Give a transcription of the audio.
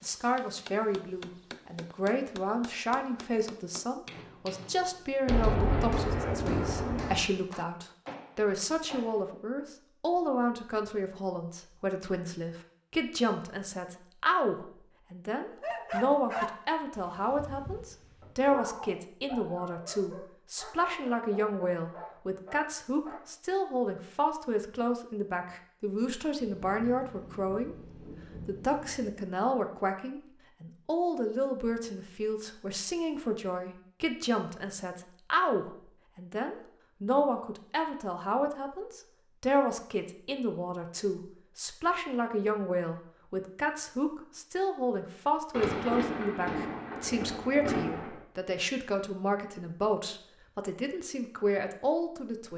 The sky was very blue, and the great round shining face of the sun was just peering over the tops of the trees as she looked out. There is such a wall of earth all around the country of Holland, where the twins live. Kit jumped and said, "Ow!" And then, no one could ever tell how it happened, there was Kit in the water too, splashing like a young whale, with Kat's hook still holding fast to his clothes in the back. The roosters in the barnyard were crowing, the ducks in the canal were quacking, and all the little birds in the fields were singing for joy. Kit jumped and said, "Ow!" And then, no one could ever tell how it happened, there was Kit in the water too, splashing like a young whale, with Kat's hook still holding fast to his clothes in the back. It seems queer to you that they should go to market in a boat, but it didn't seem queer at all to the twins.